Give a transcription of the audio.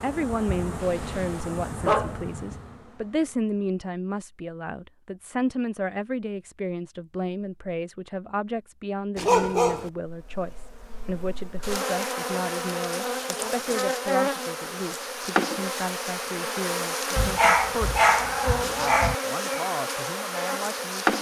Everyone may employ terms in what sense he pleases, but this in the meantime must be allowed, that sentiments are every day experienced of blame and praise which have objects beyond the dominion of the will or choice, and of which it behooves us, if not as moralists, as speculative philosophers at least, to give some satisfactory theory of the One cause to whom a man like me can